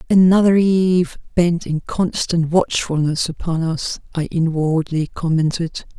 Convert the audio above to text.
Another eve bent in constant watchfulness upon us, I inwardly commented.